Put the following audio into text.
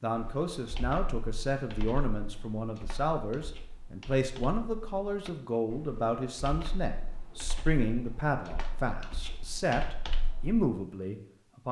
Then Croesus now took a set of the ornaments from one of the salvers and placed one of the collars of gold about his son's neck, springing the padlock fast, set immovably